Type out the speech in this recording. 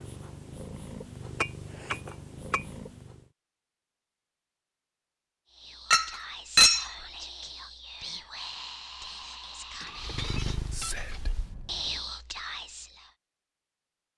(no speech)